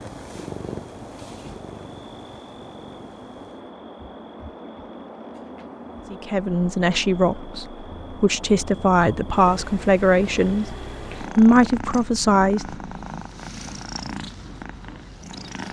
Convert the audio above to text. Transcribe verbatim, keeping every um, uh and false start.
Caverns and ashy rocks, which testified that past conflagrations might have prophesied